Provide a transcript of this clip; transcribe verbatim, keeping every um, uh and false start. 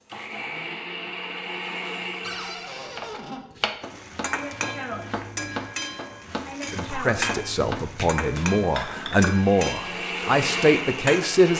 It pressed itself upon him more and more. I state the case, citizen.